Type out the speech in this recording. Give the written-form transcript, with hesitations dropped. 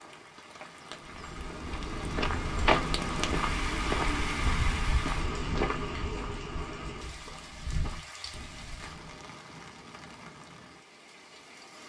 (no speech)